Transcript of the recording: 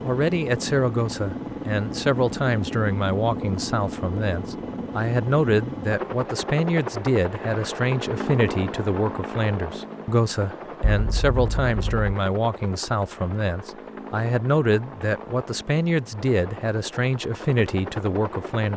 Already at Saragossa, and several times during my walking south from thence, I had noted that what the Spaniards did had a strange affinity to the work of Flanders. Gossa, and several times during my walking south from thence, I had noted that what the Spaniards did had a strange affinity to the work of Flanders.